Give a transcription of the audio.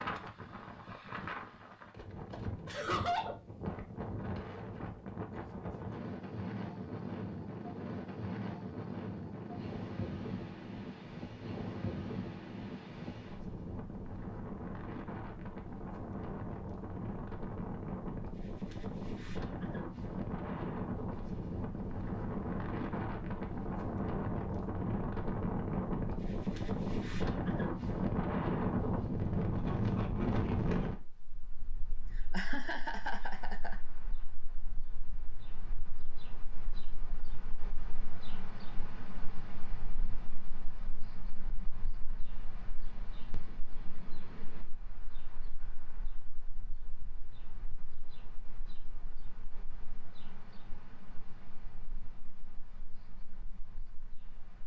(no speech)